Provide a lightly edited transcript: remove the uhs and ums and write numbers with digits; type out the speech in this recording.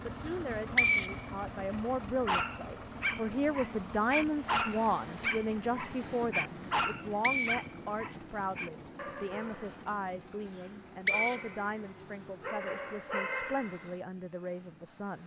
But soon their attention was caught by a more brilliant sight, for here was the Diamond Swan swimming just before them, its long neck arched proudly, the amethyst eyes gleaming, and all the diamond sprinkled feathers glistening splendidly under the rays of the sun.